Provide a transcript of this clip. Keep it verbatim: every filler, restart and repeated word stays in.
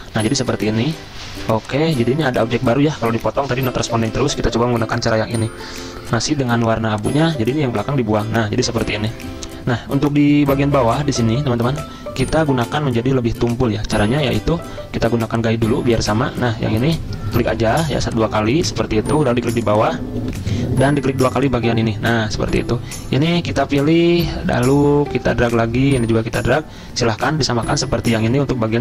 Nah, jadi seperti ini. Oke, jadi ini ada objek baru ya. Kalau dipotong tadi not responding terus, kita coba menggunakan cara yang ini. Masih dengan warna abunya, jadi ini yang belakang dibuang. Nah, jadi seperti ini. Nah, untuk di bagian bawah di sini, teman-teman, kita gunakan menjadi lebih tumpul ya. Caranya yaitu kita gunakan guide dulu biar sama. Nah, yang ini klik aja ya dua kali seperti itu, udah diklik di bawah dan diklik dua kali bagian ini. Nah, seperti itu. Ini kita pilih, lalu kita drag lagi, ini juga kita drag. Silahkan disamakan seperti yang ini untuk bagian